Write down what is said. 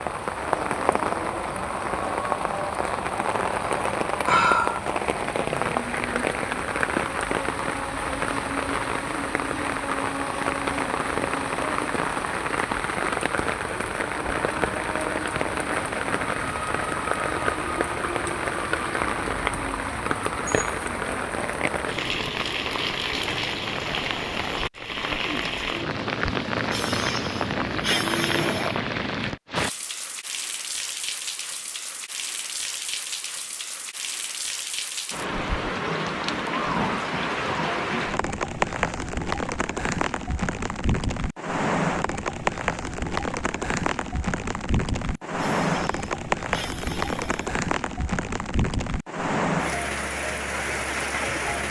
(no speech)